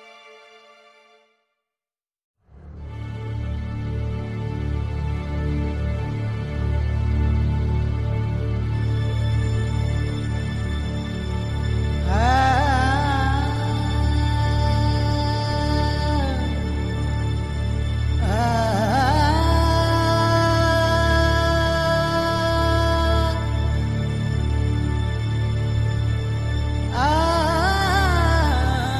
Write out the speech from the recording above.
(no speech)